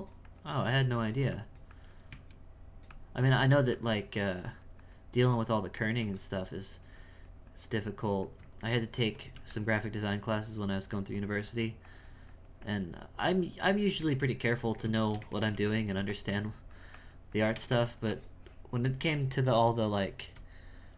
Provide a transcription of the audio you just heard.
Oh, I had no idea. I mean, I know that, like, dealing with all the kerning and stuff is difficult. I had to take some graphic design classes when I was going through university, and I'm usually pretty careful to know what I'm doing and understand the art stuff, but when it came to all the, like,